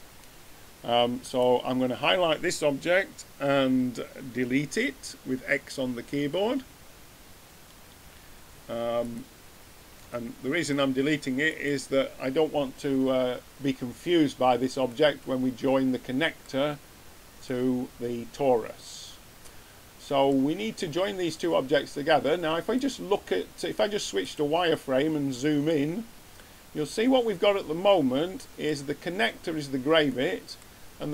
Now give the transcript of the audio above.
So I'm going to highlight this object and delete it with X on the keyboard. And the reason I'm deleting it is that I don't want to be confused by this object when we join the connector to the torus. So we need to join these two objects together. Now if I just switch to wireframe and zoom in, you'll see what we've got at the moment is the connector is the grey bit,